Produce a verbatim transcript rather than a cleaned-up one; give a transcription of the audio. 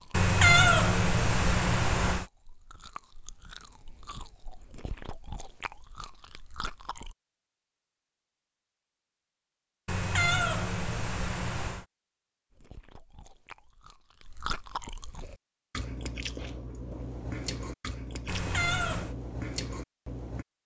(no speech)